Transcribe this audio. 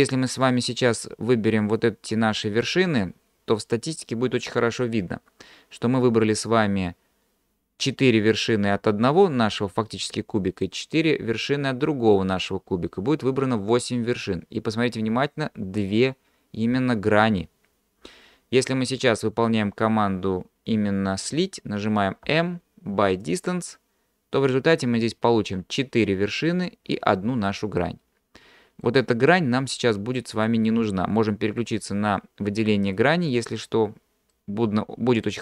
Если мы с вами сейчас выберем вот эти наши вершины, то в статистике будет очень хорошо видно, что мы выбрали с вами 4 вершины от одного нашего фактически кубика и 4 вершины от другого нашего кубика. Будет выбрано 8 вершин. И посмотрите внимательно, 2 именно грани. Если мы сейчас выполняем команду именно слить, нажимаем M, by distance, то в результате мы здесь получим 4 вершины и 1 нашу грань. Вот эта грань нам сейчас будет с вами не нужна. Можем переключиться на выделение грани, если что, будет очень